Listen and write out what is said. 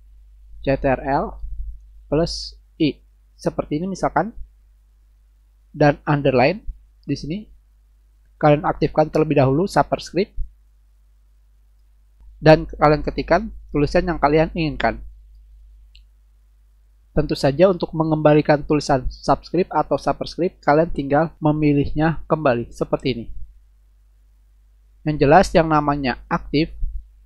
CTRL plus I seperti ini misalkan, dan underline di sini kalian aktifkan terlebih dahulu superscript dan kalian ketikkan tulisan yang kalian inginkan. Tentu saja untuk mengembalikan tulisan subscript atau superscript kalian tinggal memilihnya kembali seperti ini. Yang jelas yang namanya aktif